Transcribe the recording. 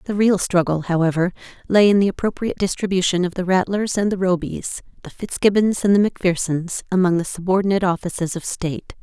The real struggle, however, lay in the appropriate distribution of the Rattlers and the Robys, the Fitzgibbons and the Macphersons, among the subordinate offices of state.